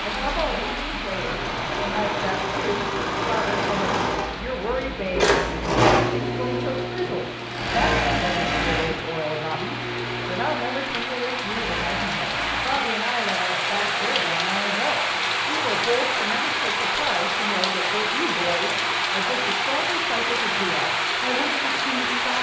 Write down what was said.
You're worried, babe. It's going to fizzle. That's oil, Robbie. So now remember to do it. Robbie and I let our back there on our own. We were both tremendously surprised to know that both you boys are just as strong recycled as we are. I wish the team